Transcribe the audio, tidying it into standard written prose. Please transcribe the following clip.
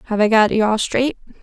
Have I got you all straight?